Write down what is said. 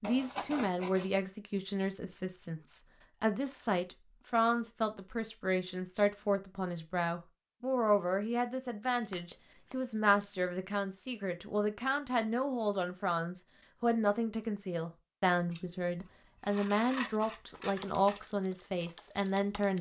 These two men were the executioner's assistants. At this sight, Franz felt the perspiration start forth upon his brow. Moreover, he had this advantage. He was master of the Count's secret, while the Count had no hold on Franz, who had nothing to conceal. Sound was heard, and the man dropped like an ox on his face, and then turned